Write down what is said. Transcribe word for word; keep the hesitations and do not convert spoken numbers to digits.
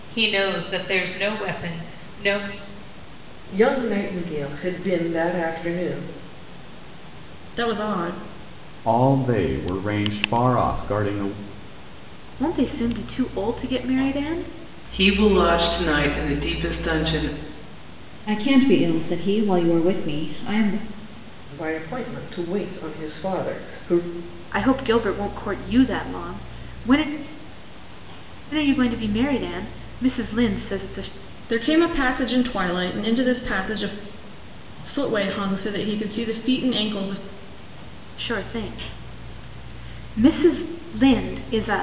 He knows that there's no weapon, no... Young Nightingale had been that afternoon. That was odd. All they were ranged far off, guarding the... Won't they soon be too old to get married, Anne? He will lodge tonight in the deepest dungeon. I can't be ill, said he, while you are with me. I am... By appointment to wait on his father, who... I hope Gilbert won't court you that long. When are... When are you going to be married, Anne? Missus Lynde says it's a... There came a passage in twilight, and into this passage a footway hung so that he could see the feet and ankles of... Sure thing. Missus Lynde is a...